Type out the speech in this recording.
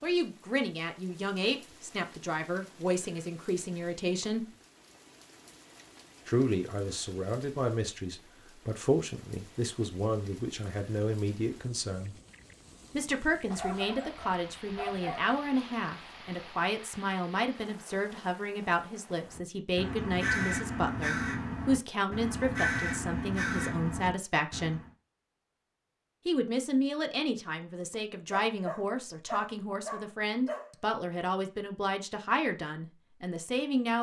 What are you grinning at, you young ape? Snapped the driver, voicing his increasing irritation. Truly, I was surrounded by mysteries, but fortunately, this was one with which I had no immediate concern. Mr. Perkins remained at the cottage for nearly an hour and a half, and a quiet smile might have been observed hovering about his lips as he bade good night to Mrs. Butler, whose countenance reflected something of his own satisfaction. He would miss a meal at any time for the sake of driving a horse or talking horse with a friend. Butler had always been obliged to hire done, and the saving now